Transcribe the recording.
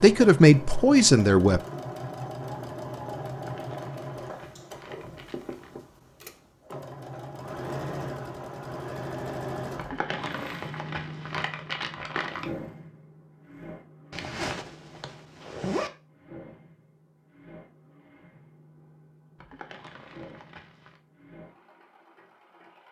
They could have made poison their weapon.